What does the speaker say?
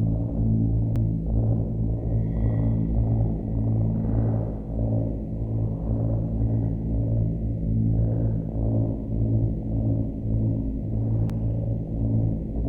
(no speech)